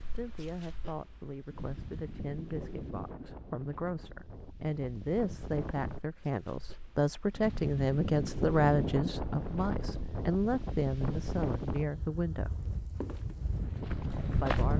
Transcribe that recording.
Cynthia had thoughtfully requested a tin biscuit box from the grocer, and in this they packed their candles, thus protecting them against the ravages of mice, and left them in the sun near the window.